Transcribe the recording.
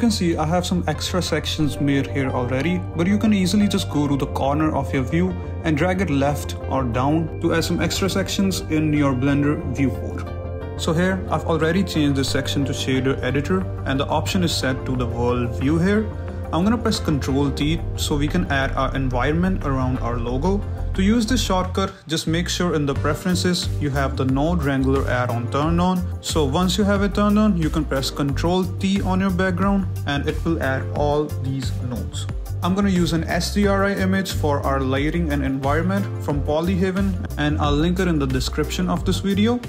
You can see I have some extra sections made here already, but you can easily just go to the corner of your view and drag it left or down to add some extra sections in your Blender viewport. So here I've already changed this section to shader editor and the option is set to the world view here. I'm gonna press Ctrl T so we can add our environment around our logo. To use this shortcut, just make sure in the preferences you have the Node Wrangler add-on turned on. So once you have it turned on, you can press Ctrl T on your background and it will add all these nodes. I'm gonna use an SDRI image for our lighting and environment from Polyhaven, and I'll link it in the description of this video.